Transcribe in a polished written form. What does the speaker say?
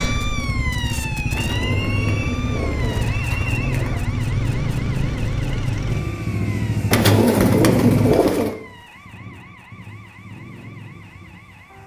(no speech)